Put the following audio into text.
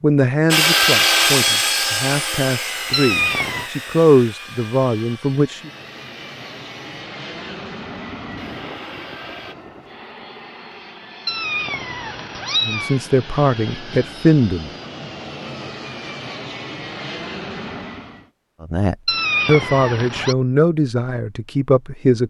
When the hand of the clock pointed to 3:30, she closed the volume from which she... And since their parting at Findon, on that, her father had shown no desire to keep up his